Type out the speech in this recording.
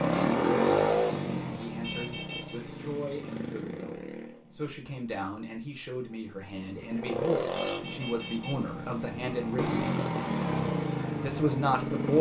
he answered, with joy and goodwill. So she came down, and he showed me her hand, and behold, she was the owner of the hand and wrist. This was not the boy